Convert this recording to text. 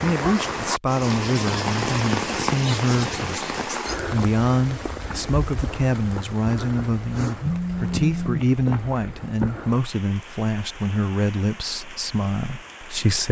They had reached the spot on the river where he had seen her first, and beyond, the smoke of the cabin was rising above the earth. Her teeth were even and white, and most of them flashed when her red lips smiled. She said,